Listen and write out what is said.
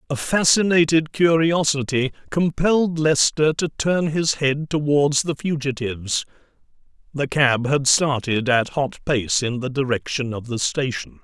A fascinated curiosity compelled Lester to turn his head towards the fugitives. The cab had started at hot pace in the direction of the station.